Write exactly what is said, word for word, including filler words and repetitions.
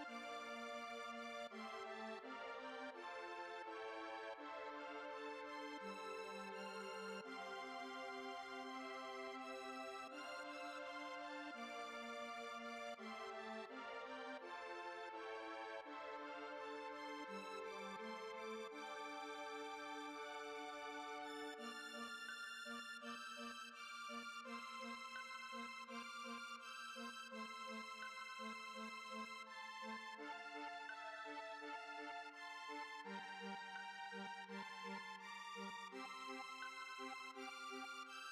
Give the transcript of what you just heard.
(no speech)